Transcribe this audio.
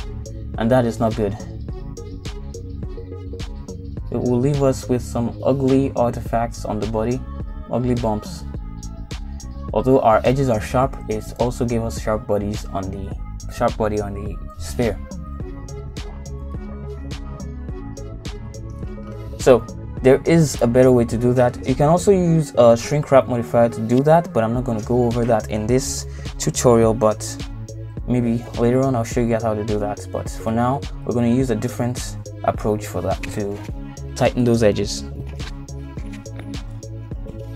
and that is not good. It will leave us with some ugly artifacts on the body, ugly bumps. Although our edges are sharp, it also gave us sharp body on the sphere. So there is a better way to do that. You can also use a shrink wrap modifier to do that, but I'm not going to go over that in this tutorial, but maybe later on I'll show you guys how to do that. But for now, we're going to use a different approach for that to tighten those edges.